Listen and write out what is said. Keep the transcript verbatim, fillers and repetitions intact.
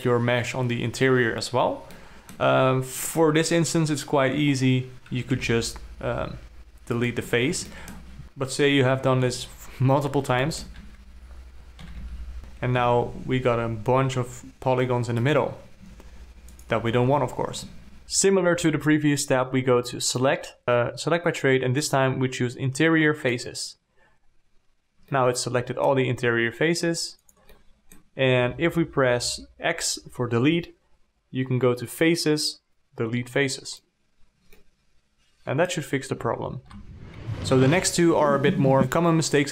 your mesh on the interior as well. Um, for this instance, it's quite easy. You could just um, delete the face. But say you have done this multiple times, and now we got a bunch of polygons in the middle that we don't want, of course. Similar to the previous step, we go to select, uh, select by trait, and this time we choose interior faces. Now it's selected all the interior faces. And if we press X for delete, you can go to faces, delete faces. And that should fix the problem. So the next two are a bit more common mistakes